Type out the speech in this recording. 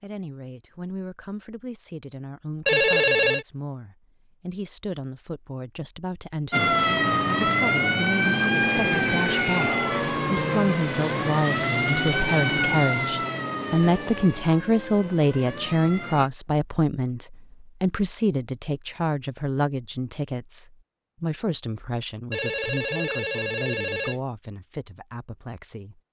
At any rate, when we were comfortably seated in our own compartment once more, and he stood on the footboard just about to enter, of a sudden he made an unexpected dash back, and flung himself wildly into a Paris carriage. I met the cantankerous old lady at Charing Cross by appointment, and proceeded to take charge of her luggage and tickets. My first impression was that the cantankerous old lady would go off in a fit of apoplexy,